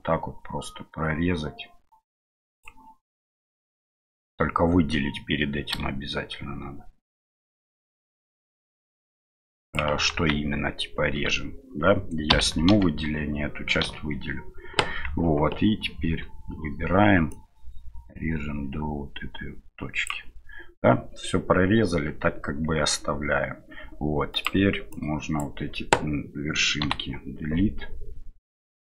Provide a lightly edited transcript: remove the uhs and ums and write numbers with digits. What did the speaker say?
так вот просто прорезать. Только выделить перед этим обязательно надо. Что именно типа режем, да? Я сниму выделение, эту часть выделю. Вот, и теперь выбираем, режем до вот этой точки. Да? Все прорезали, так как бы и оставляем. Вот, теперь можно вот эти вершинки delete.